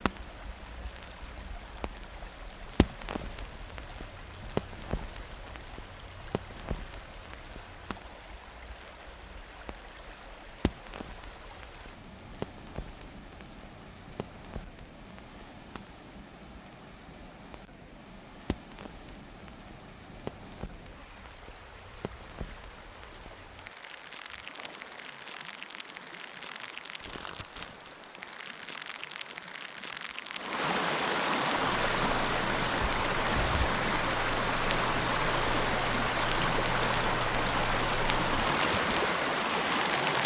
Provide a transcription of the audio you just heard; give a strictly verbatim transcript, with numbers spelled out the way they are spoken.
(no speech)